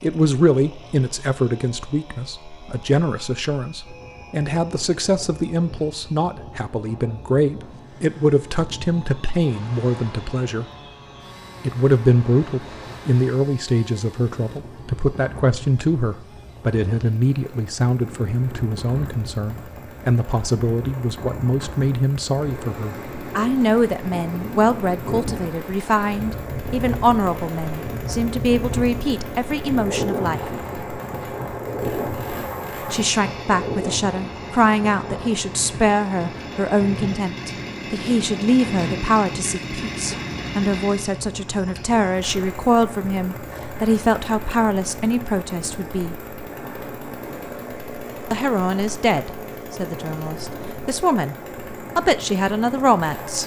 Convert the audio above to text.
It was really, in its effort against weakness, a generous assurance, and had the success of the impulse not happily been great, it would have touched him to pain more than to pleasure. It would have been brutal, in the early stages of her trouble, to put that question to her, but it had immediately sounded for him to his own concern, and the possibility was what most made him sorry for her. I know that men, well-bred, cultivated, refined, even honorable men, seem to be able to repeat every emotion of life. She shrank back with a shudder, crying out that he should spare her own contempt, that he should leave her the power to seek peace, and her voice had such a tone of terror as she recoiled from him that he felt how powerless any protest would be. "The heroine is dead," said the journalist. "This woman, I'll bet she had another romance."